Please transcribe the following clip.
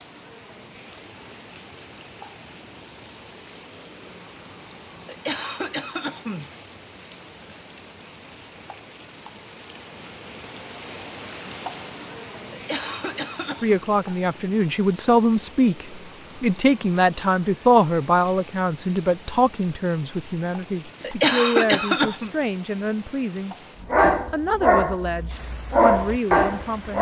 3 o'clock in the afternoon she would seldom speak, it taking that time to thaw her, by all accounts, into but talking terms with humanity. Peculiarities were strange and unpleasing. Another was alleged, one really incomprehensible.